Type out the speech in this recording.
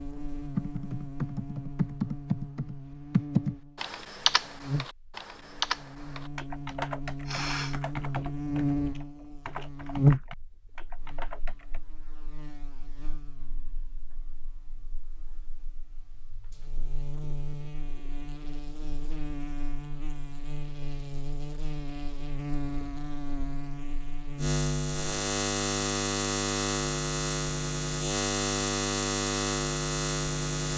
(no speech)